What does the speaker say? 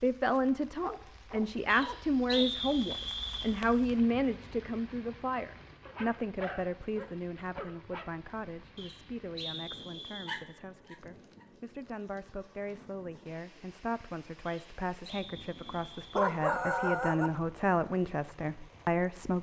They fell into talk, and she asked him where his home was, and how he had managed to come through the fire. Nothing could have better pleased the new inhabitant of Woodbine Cottage, who was speedily on excellent terms with his housekeeper. Mr. Dunbar spoke very slowly here, and stopped once or twice to pass his handkerchief across his forehead, as he had done in the hotel at Winchester. Fire, smoke,